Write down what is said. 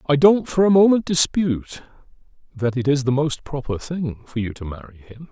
I don't for a moment dispute that it is the most proper thing for you to marry him.